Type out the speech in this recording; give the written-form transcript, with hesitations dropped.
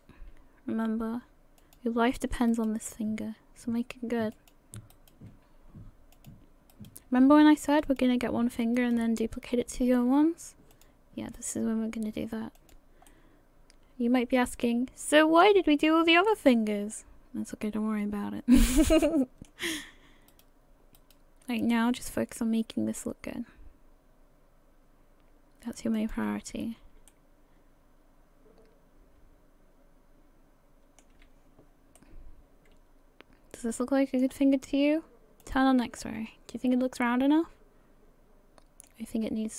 Remember, your life depends on this finger, so make it good. Remember when I said we're gonna get one finger and then duplicate it to your ones? Yeah, this is when we're gonna do that. You might be asking, so why did we do all the other fingers? That's okay, don't worry about it. Right now, just focus on making this look good. That's your main priority. Does this look like a good finger to you? Turn on X-ray. Do you think it looks round enough? Or do you think it needs